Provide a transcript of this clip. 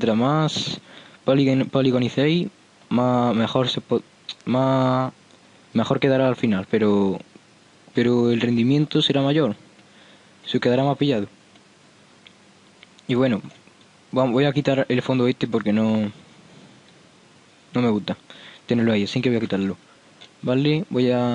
Mientras más poligonicéis, mejor quedará al final, pero el rendimiento será mayor, se quedará más pillado. Y bueno, voy a quitar el fondo este porque no me gusta tenerlo ahí, así que voy a quitarlo. Vale, voy a